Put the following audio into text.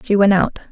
She went out.